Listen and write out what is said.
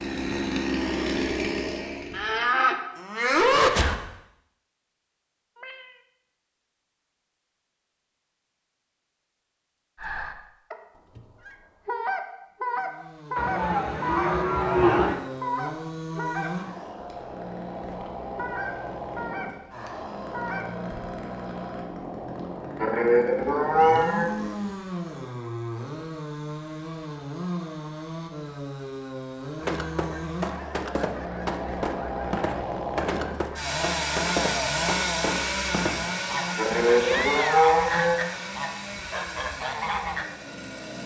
(no speech)